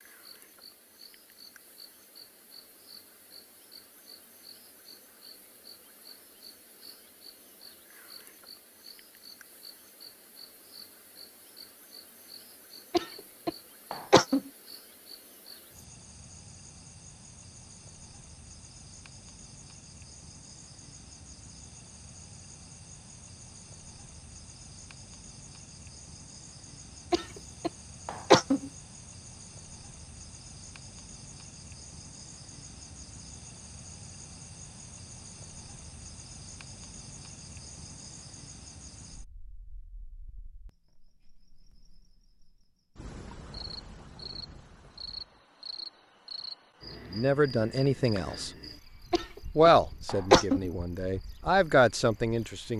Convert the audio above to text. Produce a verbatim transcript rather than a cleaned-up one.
Never done anything else. "Well," said McGivney one day, "I've got something interesting